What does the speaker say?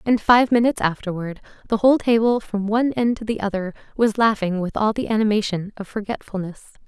and 5 minutes afterward, the whole table from one end to the other was laughing with all the animation of forgetfulness.